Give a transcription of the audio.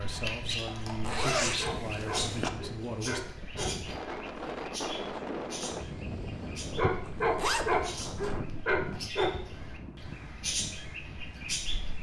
ourselves on the bigger supply of provisions and water.